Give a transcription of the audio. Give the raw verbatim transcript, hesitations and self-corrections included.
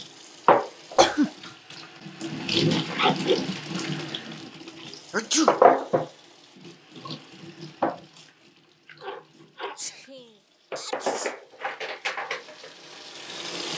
Achoo! Ching. Achoo!